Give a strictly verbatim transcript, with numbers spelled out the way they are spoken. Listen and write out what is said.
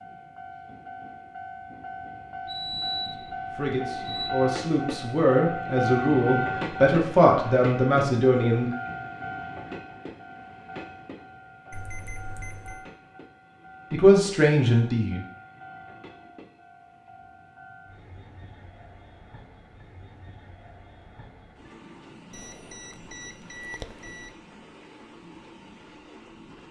Frigates or sloops were, as a rule, better fought than the Macedonian. It was strange indeed.